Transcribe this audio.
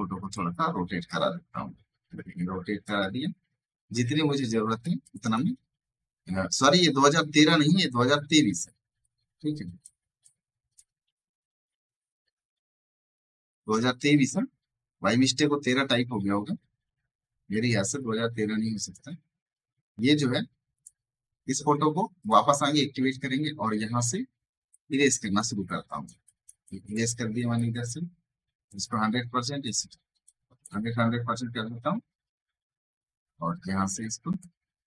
Photo को थोड़ा सा रोटेट करा देता हूँ। रोटेट करा दिया, जितनी मुझे जरूरत है उतना मैं, सॉरी ये 2013 नहीं है, 2023 है, ठीक है 2023 है। बाई मिस्टेक को 13 टाइप हो गया होगा, मेरी याद से 2013 नहीं हो सकता। ये जो है इस फोटो को वापस आगे एक्टिवेट करेंगे और यहाँ से इरेज करना शुरू करता हूँ। इरेज कर दिया मैंने इधर से, इसको 100% 100% कर देता हूँ और यहाँ से इसको